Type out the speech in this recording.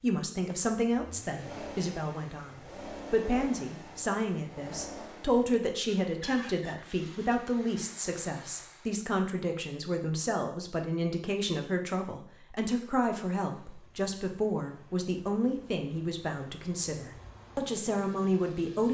"You must think of something else, then," Isabel went on. But Pansy, sighing at this, told her that she had attempted that feat without the least success. These contradictions were themselves but an indication of her trouble, and her cry for help, just before, was the only thing he was bound to consider. Such a ceremony would be odious